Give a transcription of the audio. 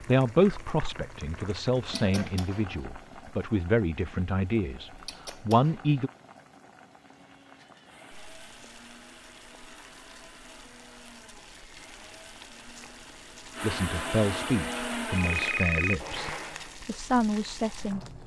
They are both prospecting for the self-same individual, but with very different ideas. One eager listen to fell speech from those fair lips. The sun was setting.